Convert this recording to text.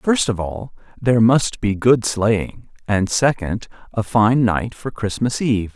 First of all, there must be good sleighing, and second, a fine night for Christmas Eve.